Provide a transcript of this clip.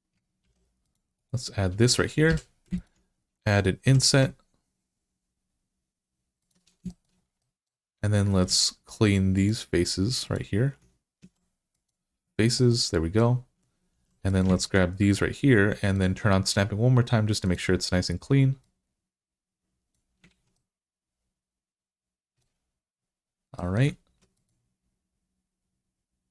Let's add this right here. Add an inset. And then let's clean these faces right here. Faces, there we go. And then let's grab these right here and then turn on snapping one more time just to make sure it's nice and clean. All right.